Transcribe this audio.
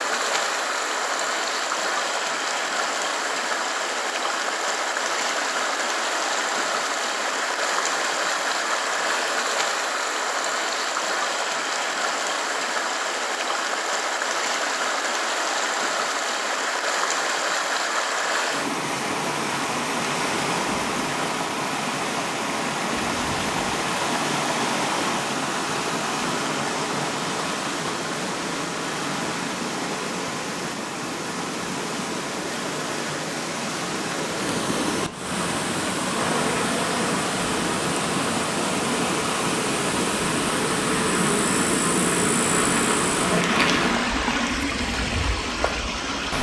(no speech)